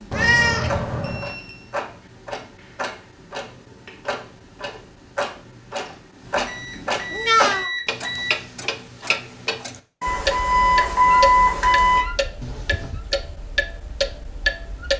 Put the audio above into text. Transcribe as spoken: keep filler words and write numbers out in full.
(no speech)